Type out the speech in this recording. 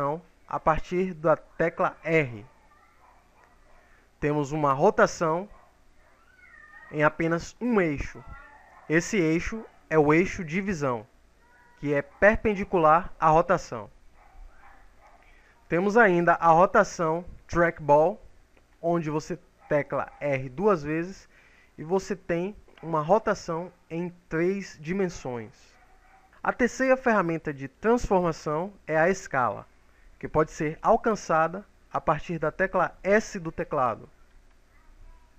a partir da tecla R. Temos uma rotação em apenas um eixo. Esse eixo é o eixo de visão, que é perpendicular à rotação. Temos ainda a rotação trackball, onde você tecla R 2 vezes e você tem uma rotação em 3 dimensões. A terceira ferramenta de transformação é a escala, que pode ser alcançada a partir da tecla S do teclado.